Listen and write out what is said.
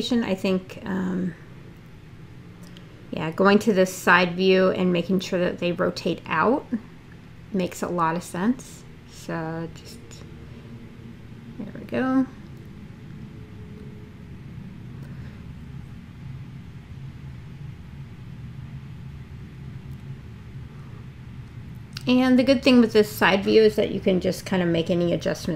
I think, yeah, going to the side view and making sure that they rotate out makes a lot of sense. So just, there we go. And the good thing with this side view is that you can just kind of make any adjustments